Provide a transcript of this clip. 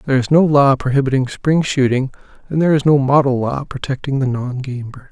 There is no law prohibiting spring shooting, and there is no model law protecting the non-game bird.